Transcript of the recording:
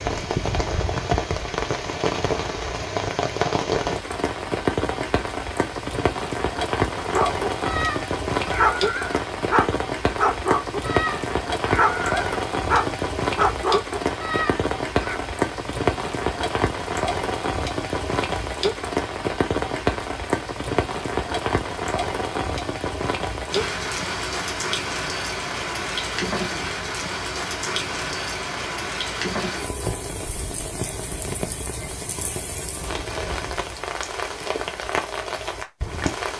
(no speech)